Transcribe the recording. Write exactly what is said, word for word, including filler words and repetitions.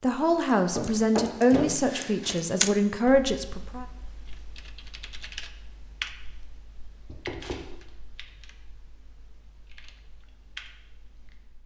The whole house presented only such features as would encourage its proprietor.